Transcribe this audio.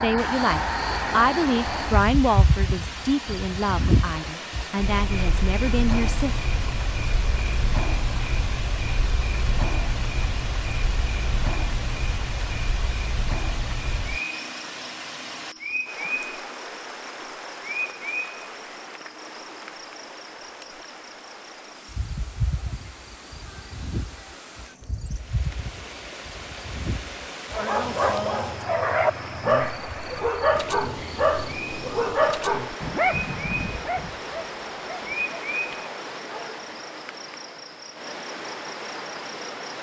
Say what you like, I believe Brian Walford was deeply in love with Ida, and that he has never been here since.